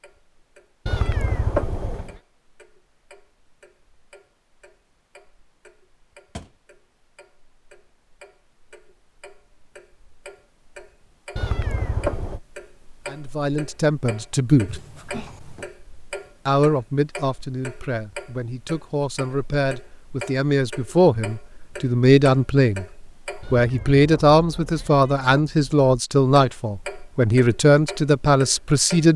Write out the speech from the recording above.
And violent-tempered to boot. Hour of mid-afternoon prayer, when he took horse and repaired, with the emirs before him, to the Maidan plain, where he played at arms with his father and his lords till nightfall, when he returned to the palace preceded